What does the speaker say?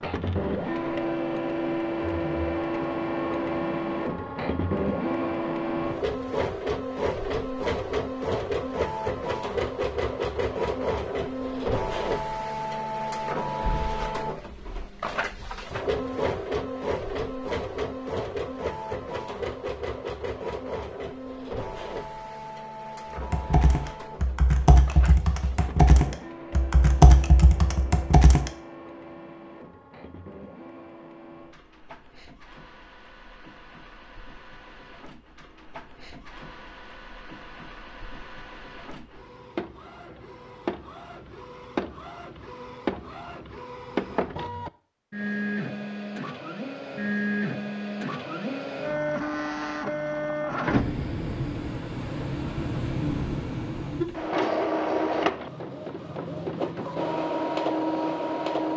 (no speech)